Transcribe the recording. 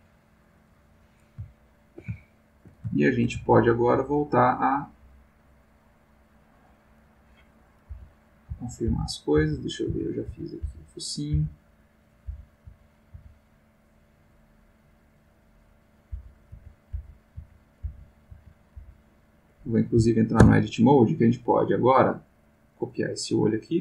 E a gente pode agora voltar a confirmar as coisas. Deixa eu ver, eu já fiz aqui o focinho. Vou inclusive entrar no Edit Mode, que a gente pode agora copiar esse olho aqui.